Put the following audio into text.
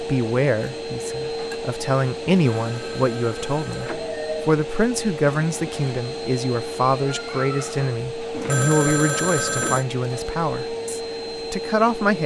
"Beware," he said, "of telling anyone what you have told me. For the prince who governs the kingdom is your father's greatest enemy, and he will be rejoiced to find you in his power. To cut off my head